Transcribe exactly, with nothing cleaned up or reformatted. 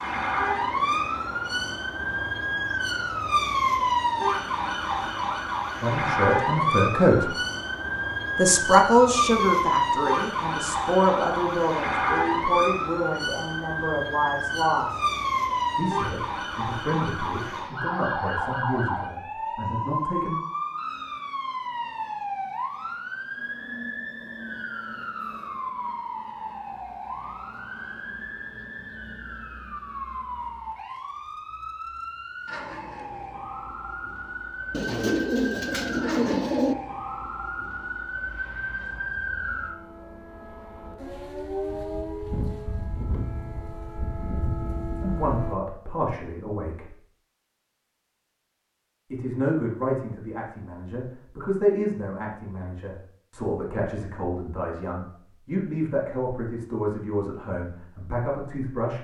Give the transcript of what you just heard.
One shirt and a fur coat. The Spreckels Sugar Factory and a score of other buildings were reported ruined and a number of lives lost. He said that a friend of his had gone up there some years ago and had not taken... one part partially awake. It is no good writing to the acting manager because there is no acting manager. Sort that catches a cold and dies young. You leave that cooperative store of yours at home and pack up a toothbrush